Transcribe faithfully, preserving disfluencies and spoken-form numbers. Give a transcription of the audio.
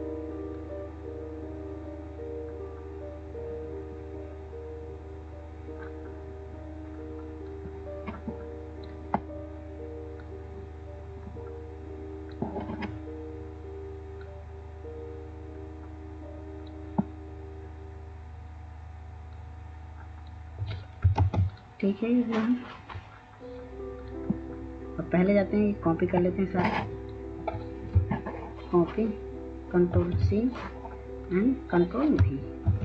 ठीक है, ये हम अब पहले जाते हैं कॉपी कर लेते हैं सारा, copy control C and control we.